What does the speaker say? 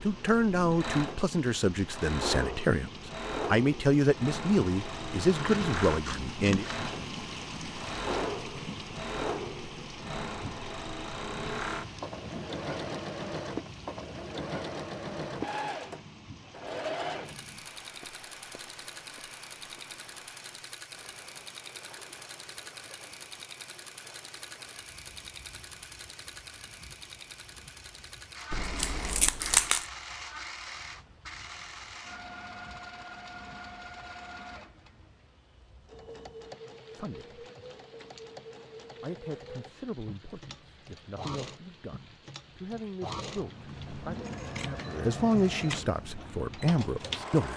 To turn now to pleasanter subjects than sanitariums, I may tell you that Miss Neely is as good as Wellington, and... Sunday. I attach considerable importance, if nothing else can be done, to having Miss Wilt private as long as she stops at Fort Ambrose. No.